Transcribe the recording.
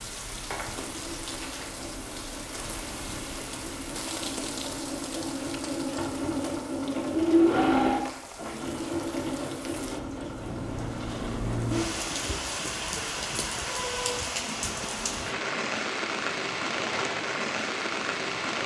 (no speech)